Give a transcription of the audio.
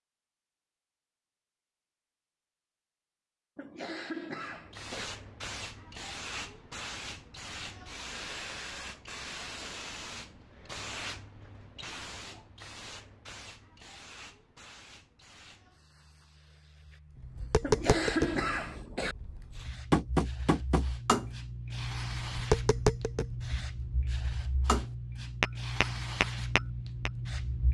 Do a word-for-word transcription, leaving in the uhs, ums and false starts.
(no speech)